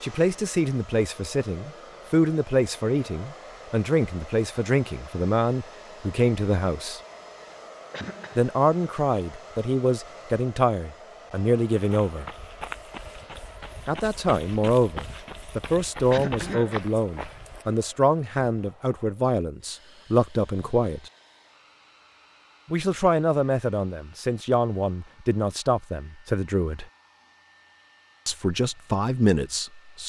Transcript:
She placed a seat in the place for sitting, food in the place for eating, and drink in the place for drinking for the man who came to the house. Then Arden cried that he was getting tired and nearly giving over. At that time, moreover, the first storm was overblown, and the strong hand of outward violence locked up in quiet. "We shall try another method on them, since yon one did not stop them," said the Druid. For just 5 minutes,